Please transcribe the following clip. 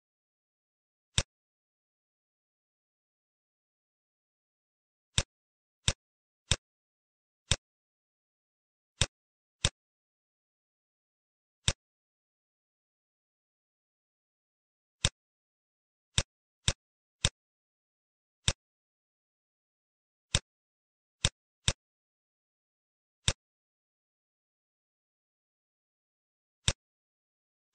(no speech)